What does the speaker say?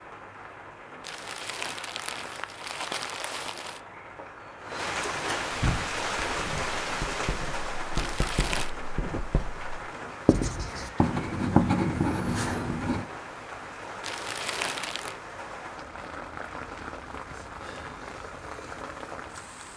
(no speech)